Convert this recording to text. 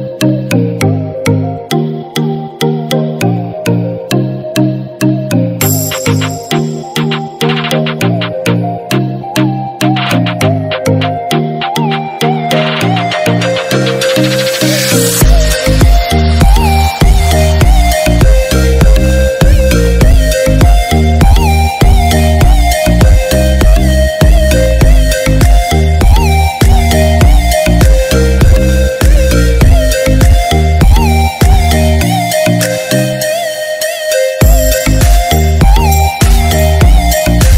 (no speech)